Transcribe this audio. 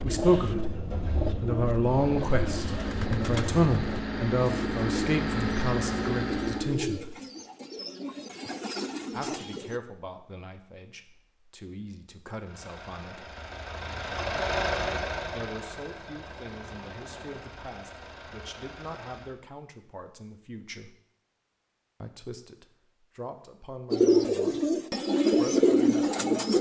We spoke of it, and of our long quest, and of our tunnel, and of our escape from the Palace of Corrective Detention. I have to be careful about the knife edge. Too easy to cut himself on it. There were so few things in the history of the past which did not have their counterparts in the future. I twisted, dropped upon my